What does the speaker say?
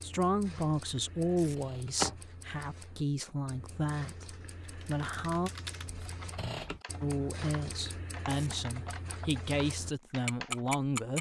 Strong boxes always have keys like that, but how is Benson? He gazed at them longer